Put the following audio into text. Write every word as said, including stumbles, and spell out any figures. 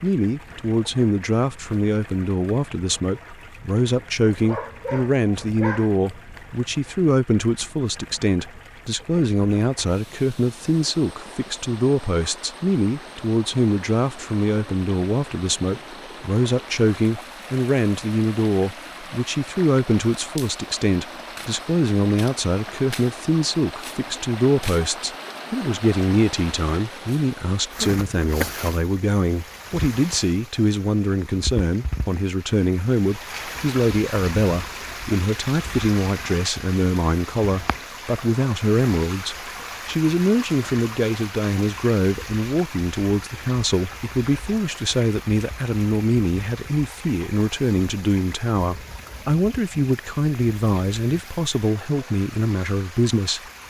Neely, towards whom the draught from the open door wafted the smoke, rose up choking and ran to the inner door, which he threw open to its fullest extent, disclosing on the outside a curtain of thin silk fixed to the doorposts. Neely, towards whom the draught from the open door wafted the smoke, rose up choking and ran to the inner door, which he threw open to its fullest extent, disclosing on the outside a curtain of thin silk fixed to the doorposts. When it was getting near tea time, Neely asked Sir Nathaniel how they were going. What he did see, to his wonder and concern, on his returning homeward, was Lady Arabella, in her tight-fitting white dress and ermine collar, but without her emeralds. She was emerging from the gate of Diana's Grove and walking towards the castle. It would be foolish to say that neither Adam nor Mimi had any fear in returning to Doom Tower. "I wonder if you would kindly advise, and if possible help me in a matter of business,"